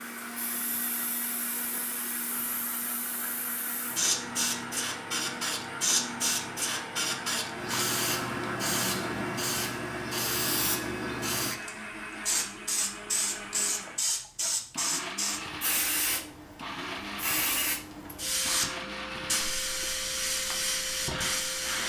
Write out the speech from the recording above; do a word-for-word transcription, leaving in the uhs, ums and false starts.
(no speech)